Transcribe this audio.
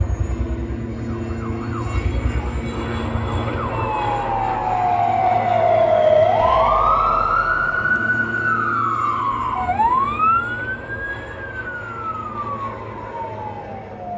(no speech)